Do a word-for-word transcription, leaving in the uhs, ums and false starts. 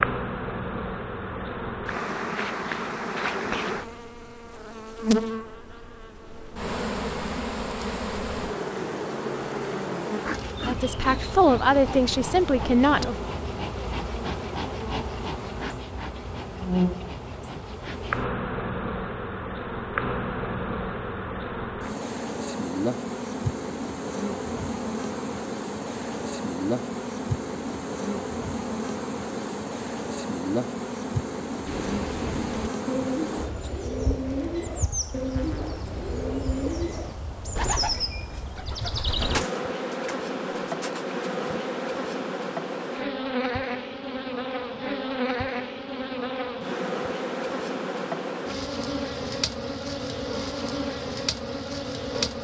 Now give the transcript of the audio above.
Life is packed full of other things she simply cannot avoid. Bismillah. Bismillah. Bismillah.